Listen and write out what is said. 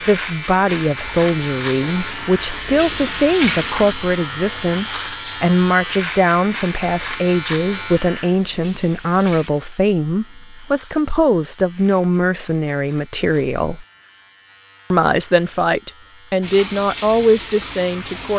This body of soldiery, which still sustains a corporate existence and marches down from past ages with an ancient and honorable fame, was composed of no mercenary material. Then fight, and did not always disdain to court